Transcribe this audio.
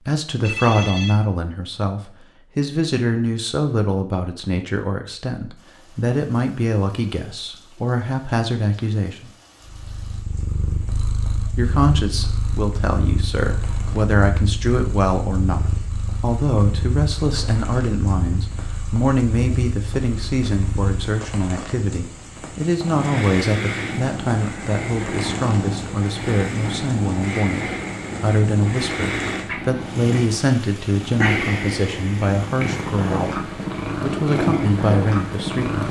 As to the fraud on Madeline herself, his visitor knew so little about its nature or extent that it might be a lucky guess or a haphazard accusation. Your conscience will tell you, sir, whether I construe it well or not. Although, to restless and ardent minds, morning may be the fitting season for exertion and activity, it is not always at that time that hope is strongest or the spirit most sanguine and buoyant. Uttered in a whisper, that lady assented to a general proposition by a harsh growl, which was accompanied by a ring at the street lamp.